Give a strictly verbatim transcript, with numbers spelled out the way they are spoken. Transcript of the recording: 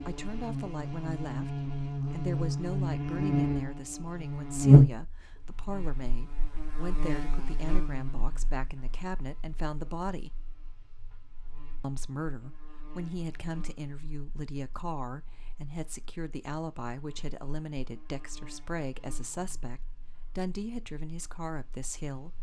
I turned off the light when I left, and there was no light burning in there this morning when Celia, the parlor maid, went there to put the anagram box back in the cabinet and found the body. Mom's murder, when he had come to interview Lydia Carr and had secured the alibi which had eliminated Dexter Sprague as a suspect, Dundee had driven his car up this hill